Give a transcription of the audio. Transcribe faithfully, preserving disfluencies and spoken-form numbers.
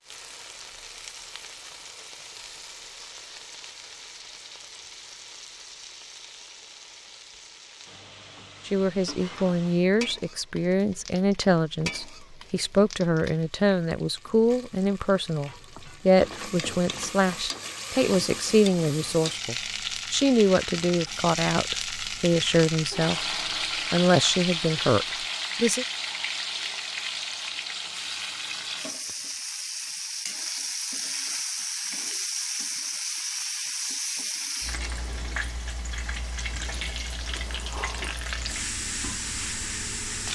She was his equal in years, experience, and intelligence. He spoke to her in a tone that was cool and impersonal, yet which went slash. Kate was exceedingly resourceful. She knew what to do if caught out, he assured himself, unless she had been hurt. Is it?